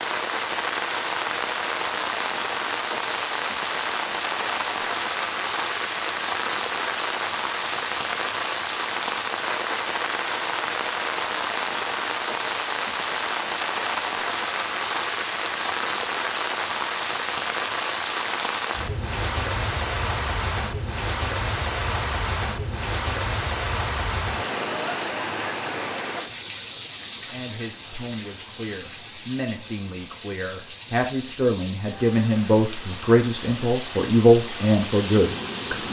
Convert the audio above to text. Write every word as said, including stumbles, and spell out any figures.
His tone was clear, menacingly clear. Hadley Sterling had given him both his greatest impulse for evil and for good.